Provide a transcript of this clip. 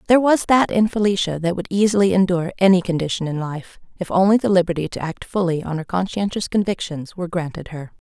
There was that in Felicia that would easily endure any condition in life, if only the liberty to act fully on her conscientious convictions were granted her.